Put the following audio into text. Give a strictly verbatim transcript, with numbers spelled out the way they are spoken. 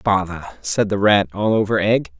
"Bother," said the rat all over egg.